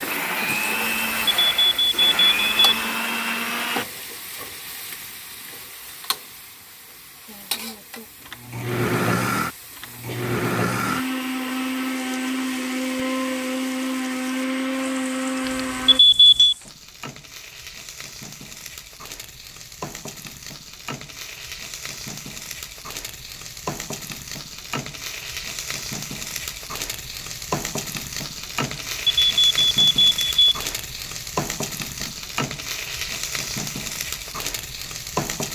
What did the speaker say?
(no speech)